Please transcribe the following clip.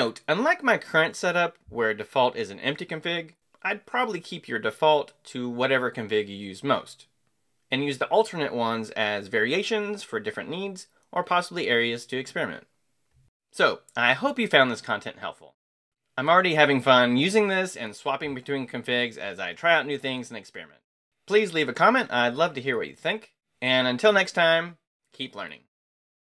Note, unlike my current setup where default is an empty config, I'd probably keep your default to whatever config you use most, and use the alternate ones as variations for different needs or possibly areas to experiment. So, I hope you found this content helpful. I'm already having fun using this and swapping between configs as I try out new things and experiment. Please leave a comment, I'd love to hear what you think, and until next time, keep learning.